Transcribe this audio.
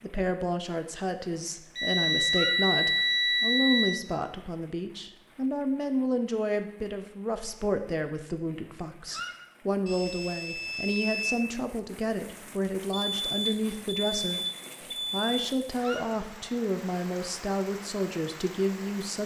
The Père Blanchard's hut is, and I mistake not, a lonely spot upon the beach, and our men will enjoy a bit of rough sport there with the wounded fox. One rolled away, and he had some trouble to get it, for it had lodged underneath the dresser. I shall tell off 2 of my most stalwart soldiers to give you such